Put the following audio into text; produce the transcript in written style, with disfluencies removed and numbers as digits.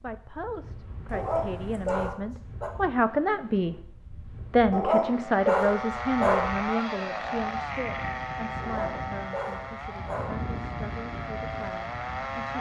"By post!" cried Katy in amazement. "Why, how can that be?" Then, catching sight of Rose's handwriting on the envelope, she understood, and smiled at her own simplicity, and turned her struggling through the crowd, and she